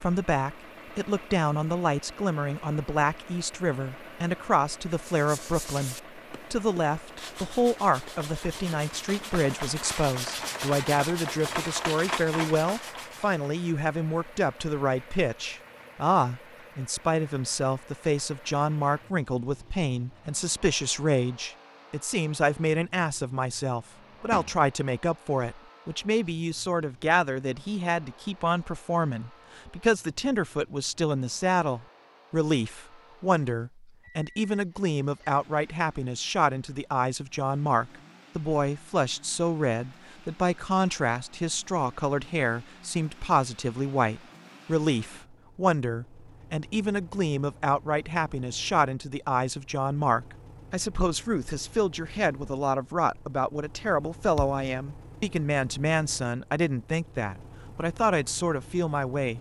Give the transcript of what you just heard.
From the back, it looked down on the lights glimmering on the black East River and across to the flare of Brooklyn. To the left, the whole arc of the 59th Street Bridge was exposed. Do I gather the drift of the story fairly well? Finally, you have him worked up to the right pitch. Ah, in spite of himself, the face of John Mark wrinkled with pain and suspicious rage. It seems I've made an ass of myself, but I'll try to make up for it. Which maybe you sort of gather that he had to keep on performing, because the tenderfoot was still in the saddle. Relief, wonder, and even a gleam of outright happiness shot into the eyes of John Mark. The boy flushed so red that by contrast his straw-colored hair seemed positively white. Relief, wonder, and even a gleam of outright happiness shot into the eyes of John Mark. I suppose Ruth has filled your head with a lot of rot about what a terrible fellow I am. Speaking man to man, son, I didn't think that, but I thought I'd sort of feel my way